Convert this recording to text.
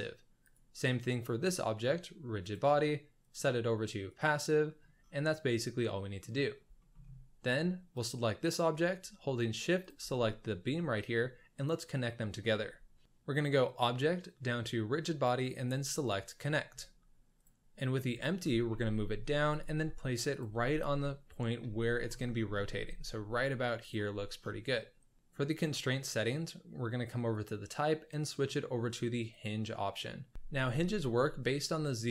Same thing for this object, rigid body, set it over to passive, and that's basically all we need to do. Then we'll select this object, holding Shift, select the beam right here, and let's connect them together. We're going to go Object, down to Rigid Body, and then select Connect. And with the empty, we're going to move it down and then place it right on the point where it's going to be rotating. So right about here looks pretty good. For the constraint settings, we're going to come over to the type and switch it over to the hinge option. Now hinges work based on the Z